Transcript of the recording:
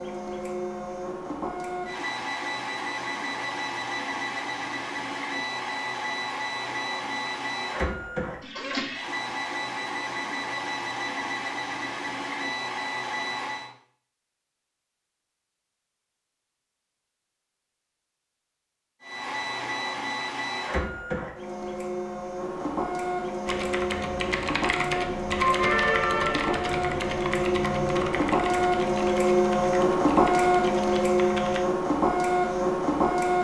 (no speech)